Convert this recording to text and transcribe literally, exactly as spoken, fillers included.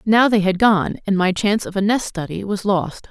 Now they had gone, and my chance of a nest study was lost.